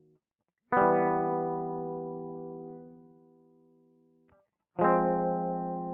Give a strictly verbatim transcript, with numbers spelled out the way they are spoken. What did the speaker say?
(no speech)